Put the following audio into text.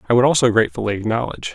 I would also gratefully acknowledge.